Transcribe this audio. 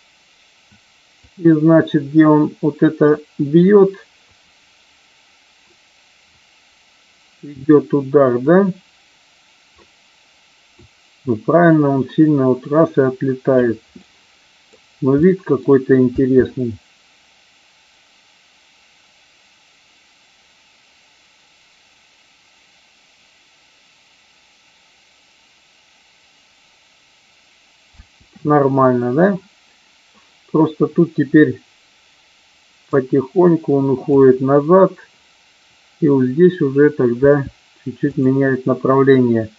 И значит, где он вот это бьет, идет удар, да? Ну, правильно, он сильно вот раз и отлетает. Но вид какой-то интересный. Нормально, да? Просто тут теперь потихоньку он уходит назад. И вот здесь уже тогда чуть-чуть меняет направление.